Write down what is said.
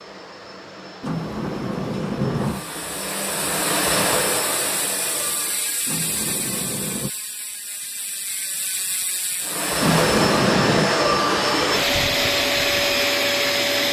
(no speech)